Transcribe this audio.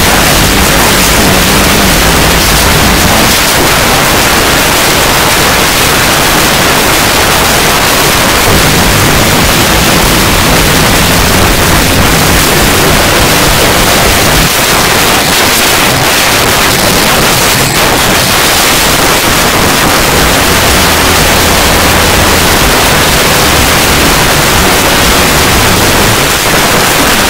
(no speech)